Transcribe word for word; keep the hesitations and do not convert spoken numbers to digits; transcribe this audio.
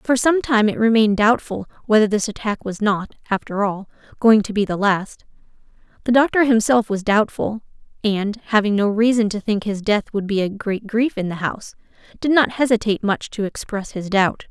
For some time it remained doubtful whether this attack was not, after all, going to be the last. The doctor himself was doubtful, and, having no reason to think his death would be a great grief in the house, did not hesitate much to express his doubt.